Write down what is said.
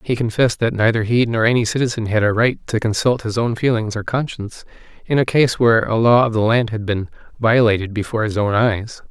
He confessed that neither he nor any citizen had a right to consult his own feelings or conscience in a case where a law of the land had been violated before his own eyes.